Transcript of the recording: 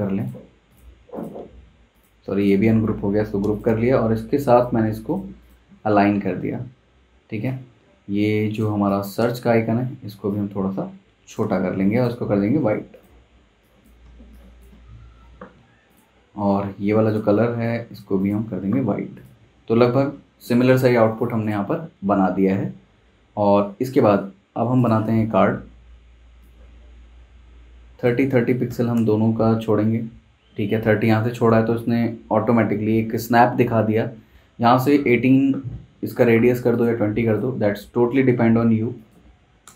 कर लें, सॉरी ये भी अनग्रुप हो गया, इसको ग्रुप कर लिया और इसके साथ मैंने इसको अलाइन कर दिया। ठीक है, ये जो हमारा सर्च का आइकन है इसको भी हम थोड़ा सा छोटा कर लेंगे और इसको कर देंगे वाइट। और ये वाला जो कलर है इसको भी हम कर देंगे वाइट। तो लगभग सिमिलर सा ही आउटपुट हमने यहाँ पर बना दिया है। और इसके बाद अब हम बनाते हैं कार्ड। 30 पिक्सल हम दोनों का छोड़ेंगे। ठीक है, 30 यहाँ से छोड़ा है तो इसने ऑटोमेटिकली एक स्नैप दिखा दिया। यहाँ से 18 इसका रेडियस कर दो या 20 कर दो, that's totally depend on you.